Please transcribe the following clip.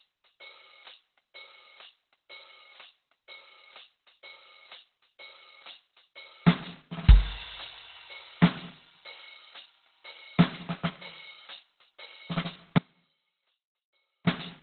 (no speech)